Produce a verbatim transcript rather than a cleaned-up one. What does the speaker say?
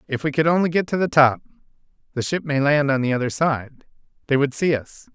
If we could only get to the top, the ship may land on the other side. They would see us.